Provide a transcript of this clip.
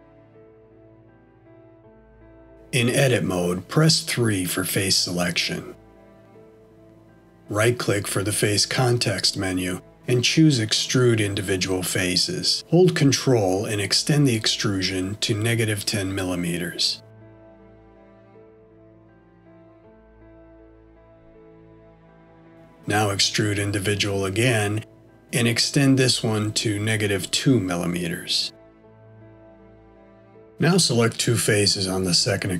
In edit mode, press 3 for face selection. Right-click for the Face Context menu and choose Extrude Individual Faces. Hold Ctrl and extend the extrusion to -10 mm. Now extrude individual again and extend this one to -2 mm. Now select two faces on the second